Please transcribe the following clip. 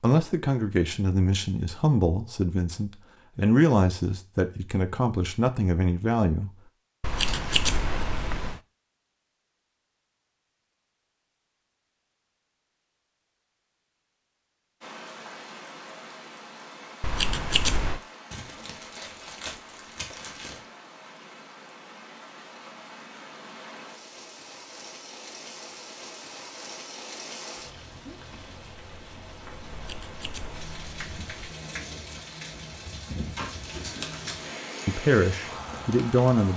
Unless the congregation of the mission is humble, said Vincent, and realizes that it can accomplish nothing of any value, perish, did it dawn on the